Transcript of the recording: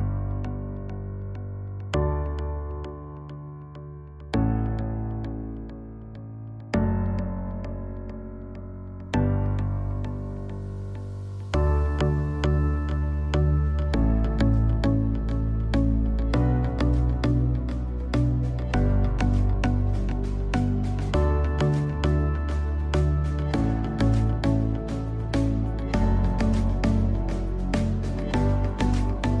(no speech)